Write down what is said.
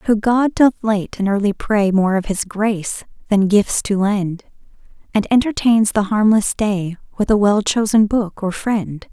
who God doth late and early pray more of his grace than gifts to lend, and entertains the harmless day with a well-chosen book or friend.